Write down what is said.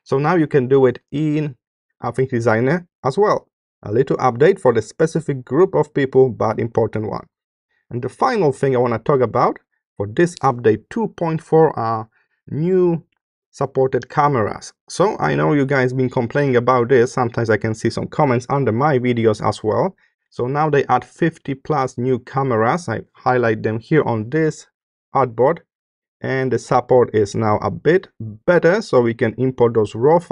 So now you can do it in Affinity Designer as well. A little update for the specific group of people, but important one. And the final thing I want to talk about for this update 2.4 are new supported cameras. So I know you guys been complaining about this. Sometimes I can see some comments under my videos as well. So now they add 50+ new cameras. I highlight them here on this artboard, and the support is now a bit better, so we can import those raw